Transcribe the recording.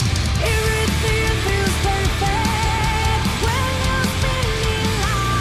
(no speech)